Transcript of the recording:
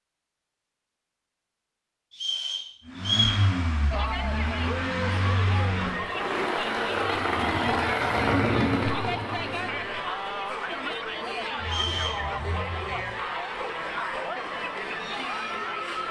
(no speech)